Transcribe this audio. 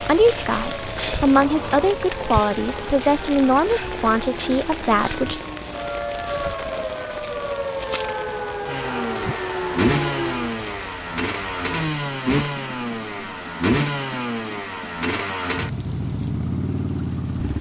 Andrew Scott, among his other good qualities, possessed an enormous quantity of that which